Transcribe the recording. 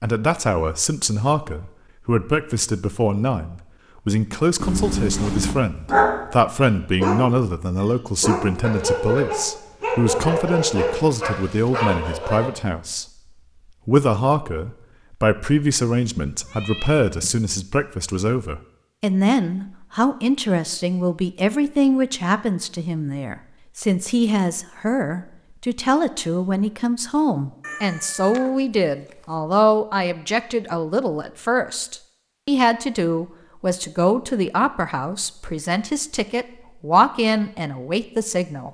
and at that hour Simpson Harker, who had breakfasted before 9, was in close consultation with his friend, that friend being none other than the local superintendent of police, who was confidentially closeted with the old man in his private house. Whither Harker, by previous arrangement, had repaired as soon as his breakfast was over. And then, how interesting will be everything which happens to him there, since he has her to tell it to when he comes home. And so we did, although I objected a little at first. He had to do was to go to the opera house, present his ticket, walk in, and await the signal.